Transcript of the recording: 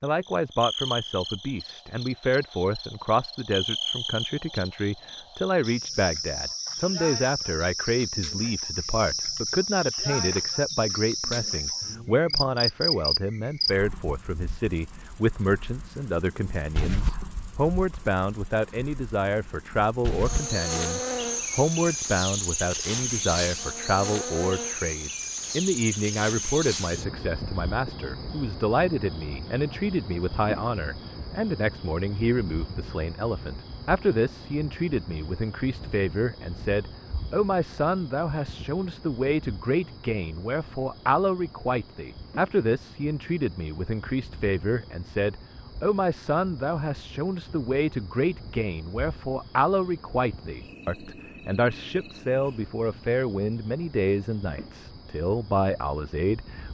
I likewise bought for myself a beast, and we fared forth and crossed the deserts from country to country till I reached Baghdad. Some days after I craved his leave to depart, but could not obtain it except by great pressing, whereupon I farewelled him and fared forth from his city, with merchants and other companions, homewards bound without any desire for travel or trade. In the evening I reported my success to my master, who was delighted in me and entreated me with high honor, and the next morning he removed the slain elephant. After this he entreated me with increased favor, and said, "O my son, thou hast shown us the way to great gain, wherefore Allah requite thee." And our ship sailed before a fair wind many days and nights, till, by Allah's aid,